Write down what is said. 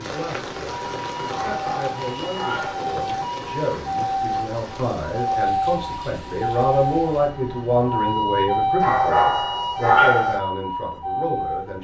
Jones is now 5 and consequently rather more likely to wander in the way of a cricket ball or fall down in front of a roller than